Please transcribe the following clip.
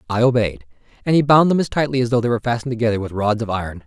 I obeyed, and he bound them as tightly as though they were fastened together with rods of iron.